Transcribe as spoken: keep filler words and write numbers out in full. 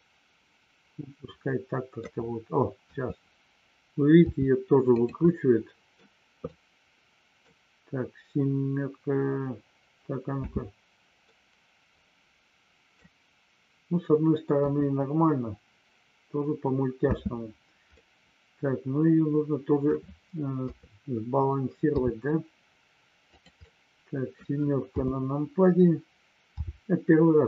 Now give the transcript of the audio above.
Ну, пускай так как-то вот. О, сейчас. Вы видите, ее тоже выкручивает. Так, семерка. Так, а ну-ка. Ну, с одной стороны нормально. Тоже по мультяшному. Так, ну ее нужно тоже э, сбалансировать, да? Так, семерка на нампаде. Я первый раз